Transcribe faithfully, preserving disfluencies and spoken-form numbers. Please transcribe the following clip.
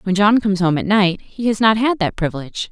When John comes home at night, he has not had that privilege.